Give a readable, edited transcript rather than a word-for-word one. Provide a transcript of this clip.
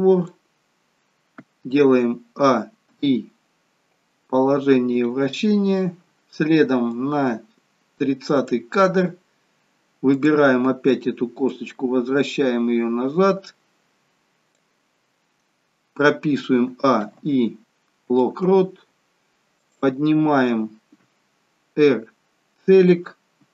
Делаем А и положение вращения. Следом на 30-й кадр выбираем опять эту косточку, возвращаем ее назад. Прописываем А и локрот. Поднимаем R целик.